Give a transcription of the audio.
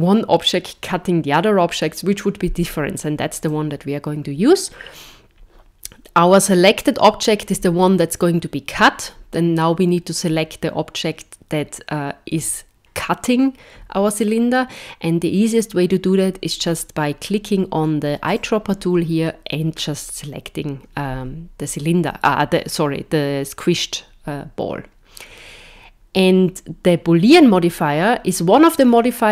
one object cutting the other objects, which would be different, and that's the one that we are going to use. Our selected object is the one that's going to be cut. Then now we need to select the object that is cutting our cylinder, and the easiest way to do that is just by clicking on the eyedropper tool here and just selecting the cylinder, the squished ball. And the Boolean modifier is one of the modifiers